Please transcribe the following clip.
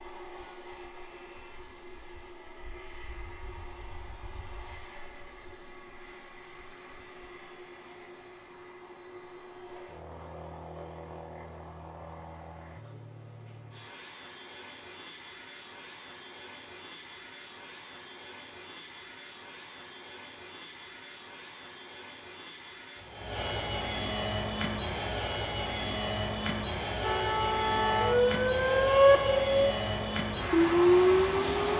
(no speech)